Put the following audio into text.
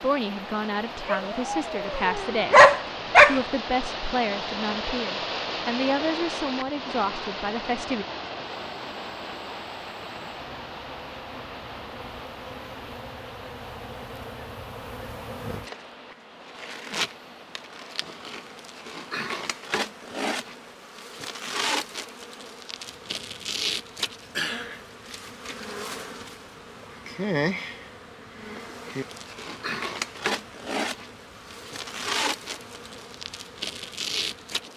Thorny had gone out of town with his sister to pass the day. 2 of the best players did not appear, and the others were somewhat exhausted by the festivities. Okay.